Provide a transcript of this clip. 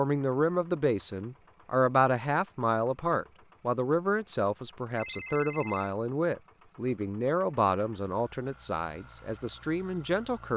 forming the rim of the basin, are about a half-mile apart, while the river itself is perhaps a third of a mile in width, leaving narrow bottoms on alternate sides, as the stream in gentle curves